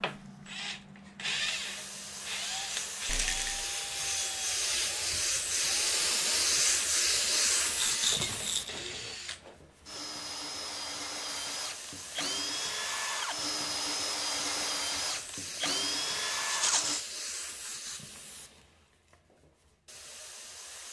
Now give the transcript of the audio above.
(no speech)